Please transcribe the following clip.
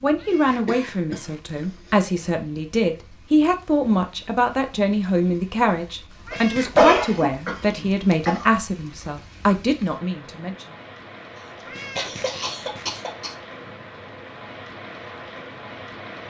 When he ran away from Mistletoe, as he certainly did, he had thought much about that journey home in the carriage, and was quite aware that he had made an ass of himself. I did not mean to mention it.